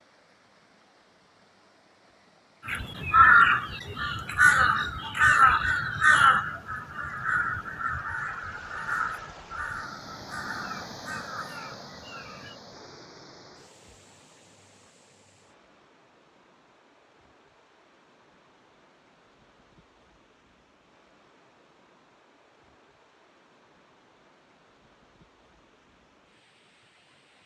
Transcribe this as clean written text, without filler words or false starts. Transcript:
(no speech)